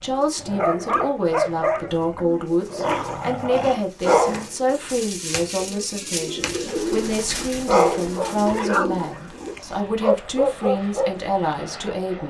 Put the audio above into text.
Charles Stevens had always loved the dark old woods, and never had they seemed so friendly as on this occasion, when they screened him from the frowns of man. I would have 2 friends and allies to aid me.